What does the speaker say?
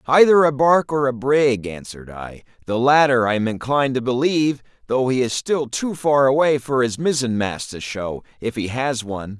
"Either a bark or a brig," answered I. "The latter I am inclined to believe, though he is still too far away for his mizzenmast to show, if he has one."